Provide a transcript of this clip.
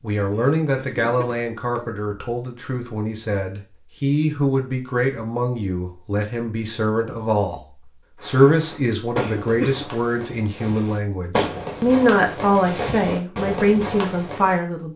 We are learning that the Galilean carpenter told the truth when he said, "He who would be great among you, let him be servant of all." Service is one of the greatest words in human language. I mean not all I say. My brain seems on fire a little bit.